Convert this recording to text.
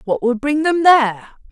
What would bring them there?